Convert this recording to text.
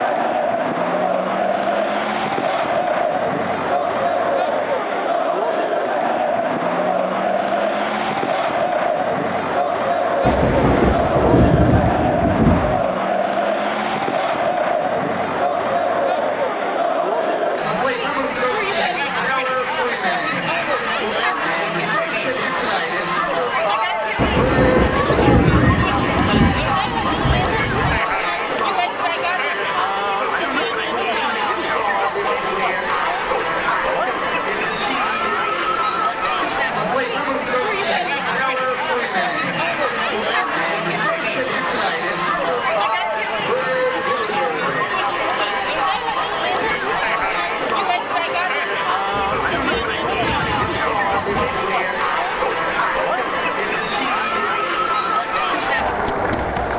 (no speech)